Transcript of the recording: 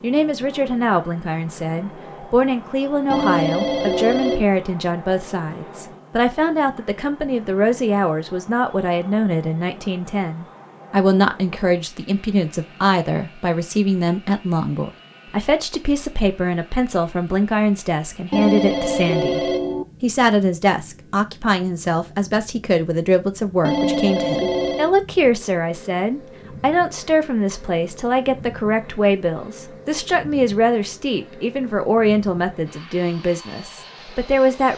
"Your name is Richard Hanau," Blinkiron said. "Born in Cleveland, Ohio, of German parentage on both sides. But I found out that the company of the Rosy Hours was not what I had known it in 1910. I will not encourage the impudence of either by receiving them at Longbourn." I fetched a piece of paper and a pencil from Blinkiron's desk and handed it to Sandy. He sat at his desk, occupying himself as best he could with the driblets of work which came to him. "Now look here, sir," I said. "I don't stir from this place till I get the correct way bills. This struck me as rather steep, even for Oriental methods of doing business. But there was that